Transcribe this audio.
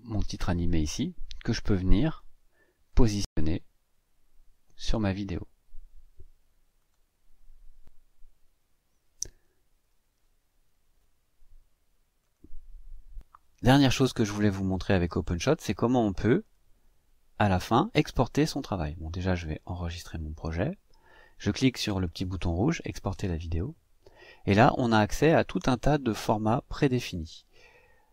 mon titre animé ici, que je peux venir positionner sur ma vidéo. Dernière chose que je voulais vous montrer avec OpenShot, c'est comment on peut, à la fin, exporter son travail. Bon, déjà, je vais enregistrer mon projet. Je clique sur le petit bouton rouge, exporter la vidéo. Et là, on a accès à tout un tas de formats prédéfinis.